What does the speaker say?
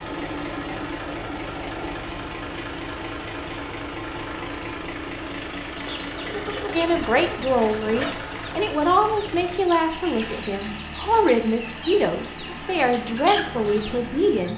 A great drollery, and it would almost make you laugh to look at him. Horrid mosquitoes! They are dreadfully pleasant.